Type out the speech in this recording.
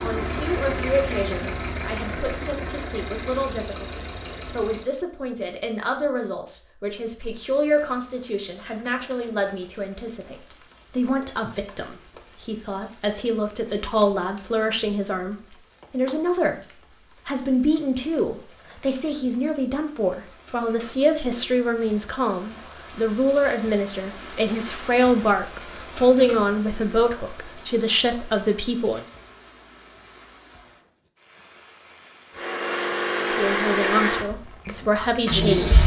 On 2 or 3 occasions I had put him to sleep with little difficulty, but was disappointed in other results which his peculiar constitution had naturally led me to anticipate. "They want a victim," he thought, as he looked at the tall lad flourishing his arm. "And there's another. Has been beaten too. They say he's nearly done for." While the sea of history remains calm, the ruler of Munster, in his frail bark, holding on with a boat hook to the ship of the people he was holding on to, were heavy chains